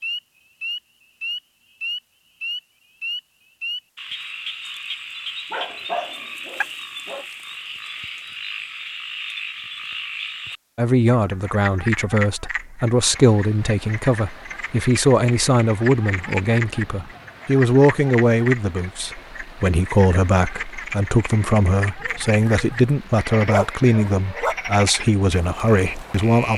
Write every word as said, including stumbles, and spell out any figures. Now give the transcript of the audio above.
Every yard of the ground he traversed, and was skilled in taking cover. If he saw any sign of woodman or gamekeeper, he was walking away with the boots, when he called her back and took them from her, saying that it didn't matter about cleaning them, as he was in a hurry. While